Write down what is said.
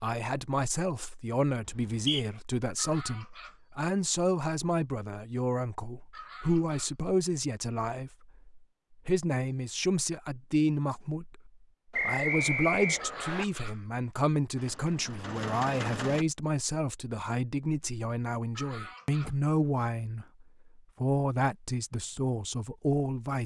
I had myself the honor to be vizier to that sultan, and so has my brother, your uncle, who I suppose is yet alive. His name is Shumsi ad-Din Mahmud. I was obliged to leave him and come into this country where I have raised myself to the high dignity I now enjoy. Drink no wine, for that is the source of all vice.